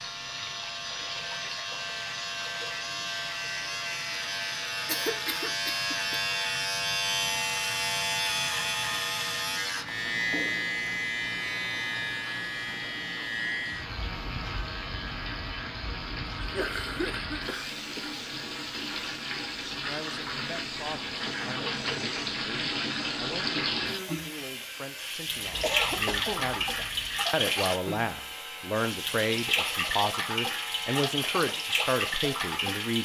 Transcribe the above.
At it while a lad, learned the trade of compositors, and was encouraged to start a paper in the region.